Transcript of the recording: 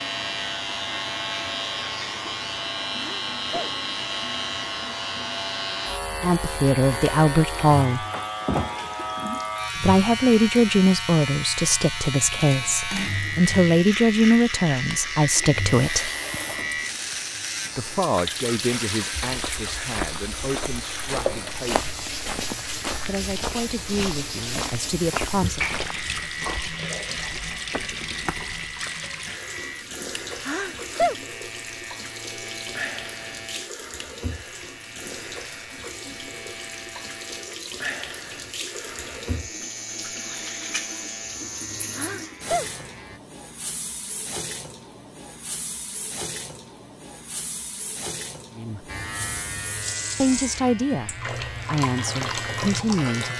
Amphitheater of the Albert Hall. But I have Lady Georgina's orders to stick to this case. Until Lady Georgina returns, I stick to it. Defarge gave into his anxious hand an open scrap of paper. But as I quite agree with you as to the atrocity... Faintest idea, I answered, continuing to